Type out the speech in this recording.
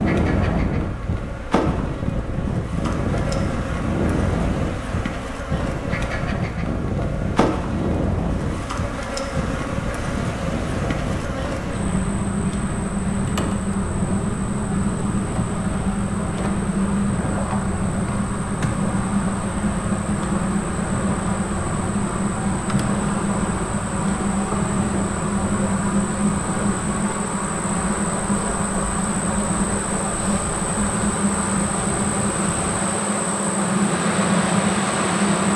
(no speech)